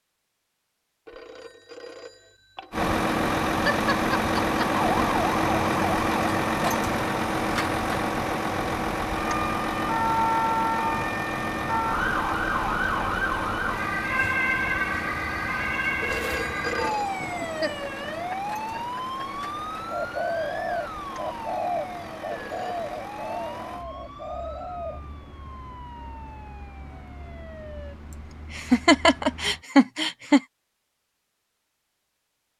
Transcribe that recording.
(no speech)